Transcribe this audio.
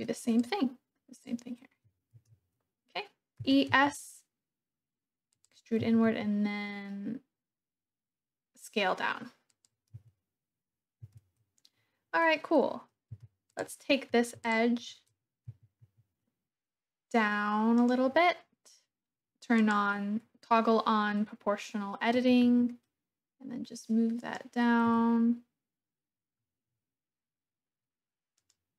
do the same thing here. Okay, ES, extrude inward, and then scale down. All right, cool. Let's take this edge down a little bit, toggle on proportional editing, and then just move that down.